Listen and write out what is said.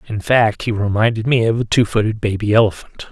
In fact, he reminded me of a two-footed baby elephant.